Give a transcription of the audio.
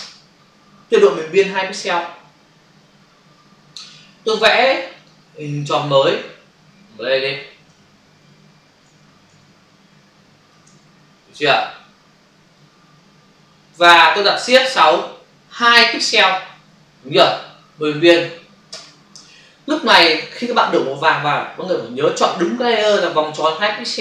Tôi độ miền biên 2 pixel. Tôi vẽ hình tròn mới ở đây đi. Được chưa? Và tôi đặt CF6 2 pixel. Đúng chưa? Miền biên. Lúc này khi các bạn đổ màu vàng vào, mọi người phải nhớ chọn đúng cái layer là vòng tròn 2 pixel.